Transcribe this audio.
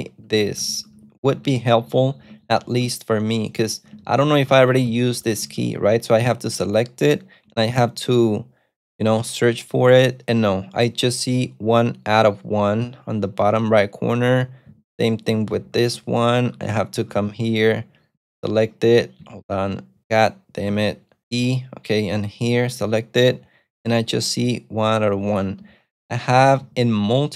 this would be helpful, at least for me, because I don't know if I already used this key, right? So I have to select it and I have to, you know, search for it. And no, I just see 1 out of 1 on the bottom right corner. Same thing with this one. I have to come here, select it. Hold on. God damn it. E. Okay. And here, select it. And I just see 1 out of 1. I have in multiple